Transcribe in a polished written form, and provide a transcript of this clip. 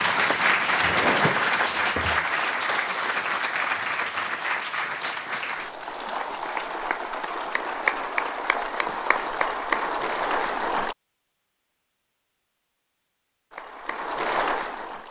(no speech)